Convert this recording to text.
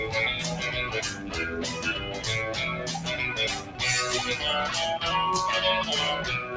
(no speech)